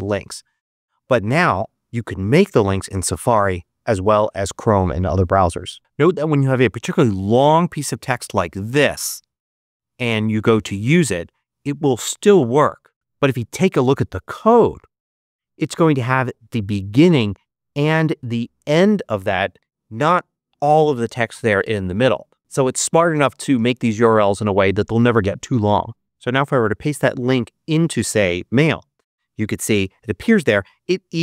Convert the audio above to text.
links. But now you can make the links in Safari as well as Chrome and other browsers. Note that when you have a particularly long piece of text like this and you go to use it, it will still work. But if you take a look at the code, it's going to have the beginning and the end of that, not all of the text there in the middle. So it's smart enough to make these URLs in a way that they'll never get too long. So now if I were to paste that link into, say, Mail, you could see it appears there. It